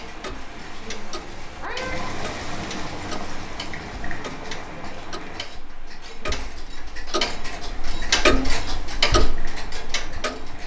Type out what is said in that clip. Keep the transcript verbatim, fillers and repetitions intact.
(no speech)